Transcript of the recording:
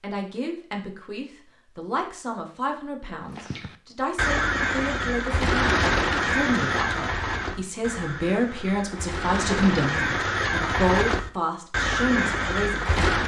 and I give and bequeath the like sum of £500. Did I say that? He says her bare appearance would suffice to condemn her. A bold, fast, shameless phrase